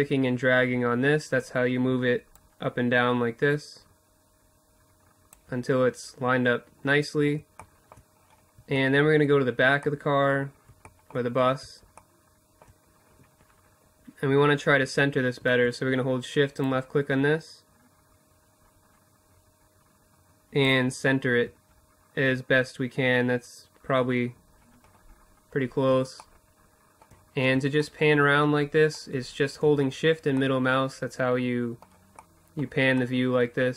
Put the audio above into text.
clicking and dragging on this, that's how you move it up and down like this until it's lined up nicely. And then we're going to go to the back of the car or the bus, and we want to try to center this better, so we're going to hold shift and left click on this and center it as best we can. That's probably pretty close. And to just pan around like this, it's just holding shift and middle mouse. That's how you pan the view like this.